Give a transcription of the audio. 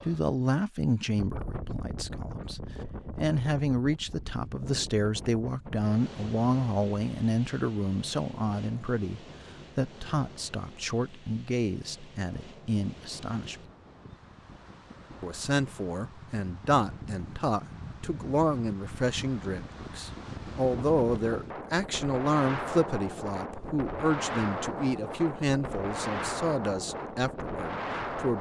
"To the laughing chamber," replied Scollops. And having reached the top of the stairs, they walked down a long hallway and entered a room so odd and pretty that Tot stopped short and gazed at it in astonishment. Was sent for, and Dot and Tot took long and refreshing drinks, although their action alarmed Flippity-Flop, who urged them to eat a few handfuls of sawdust afterward.